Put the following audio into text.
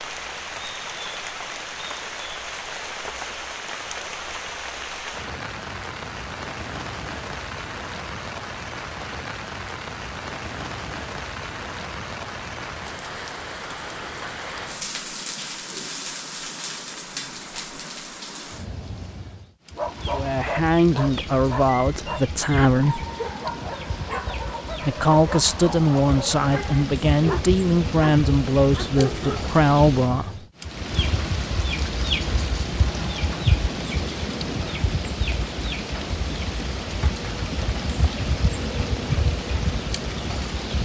were hanging about the tavern. Mikalka stood on one side and began dealing random blows with the crowbar.